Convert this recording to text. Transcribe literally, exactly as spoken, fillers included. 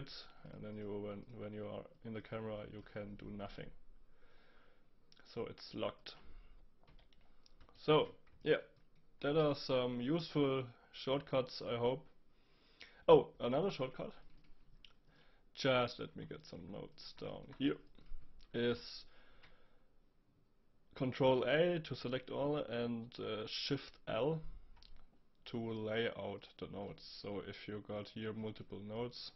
and then you when when you are in the camera you can do nothing. So it's locked. So yeah, that are some useful shortcuts, I hope. Oh, another shortcut. Just let me get some notes down here. Is Control A to select all and uh, Shift L to lay out the nodes. So if you got here multiple nodes,